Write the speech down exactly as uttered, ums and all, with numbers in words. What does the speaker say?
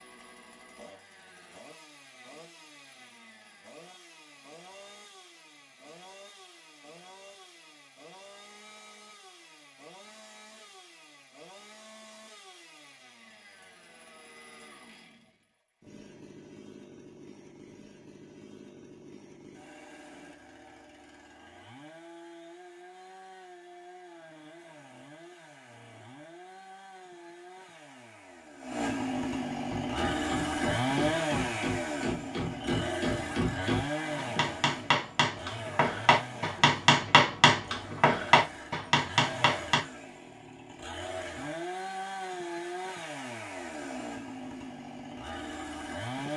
(no speech)